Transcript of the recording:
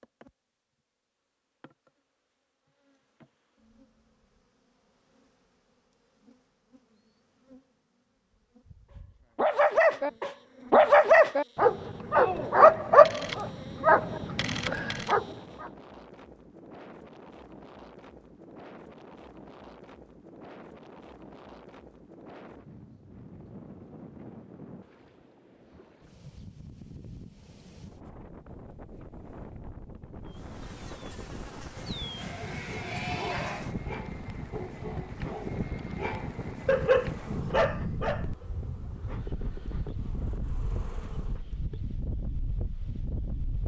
(no speech)